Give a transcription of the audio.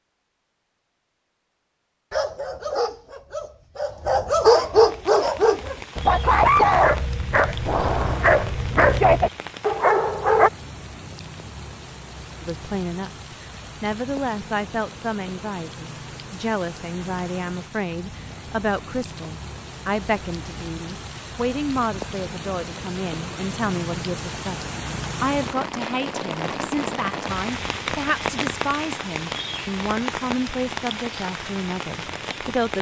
Was plain enough. Nevertheless, I felt some anxiety, jealous anxiety, I'm afraid, about Cristel. I beckoned to Beauty, waiting modestly at the door to come in and tell me what he had discovered. I have got to hate him since that time, perhaps to despise him, in one commonplace subject after another, without the